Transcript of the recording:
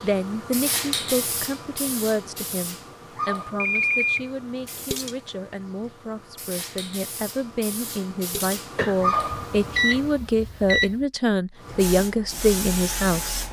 Then the Nixie spoke comforting words to him, and promised that she would make him richer and more prosperous than he had ever been in his life before, if he would give her in return the youngest thing in his house.